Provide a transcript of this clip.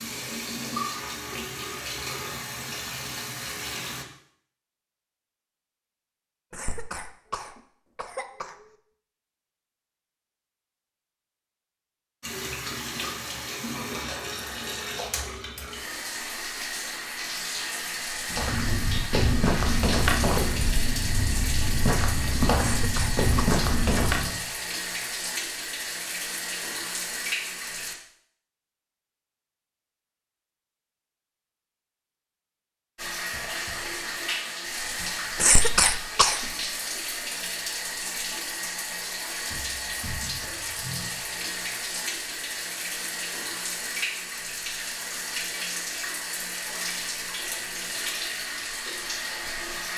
(no speech)